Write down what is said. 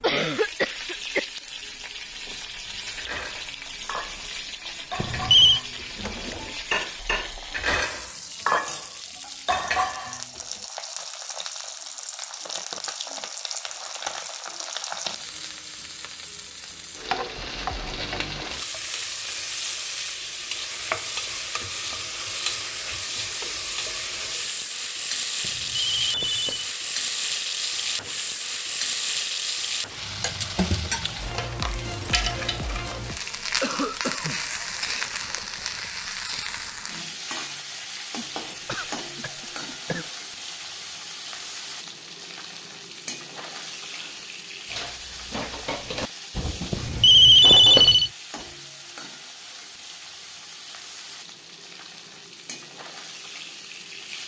(no speech)